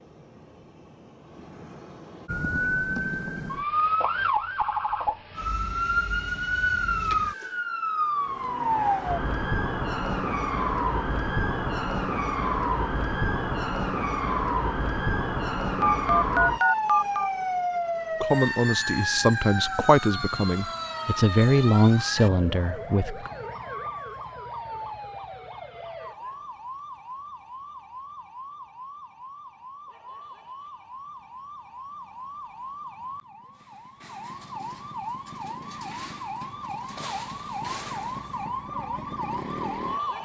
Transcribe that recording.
Common honesty is sometimes quite as becoming. It's a very long cylinder with